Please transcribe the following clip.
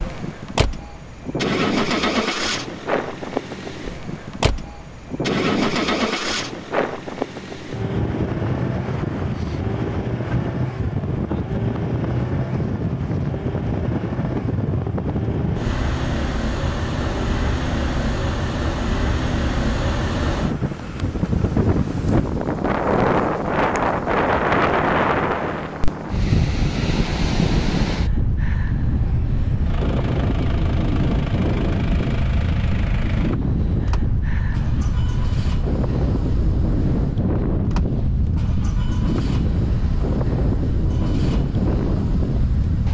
(no speech)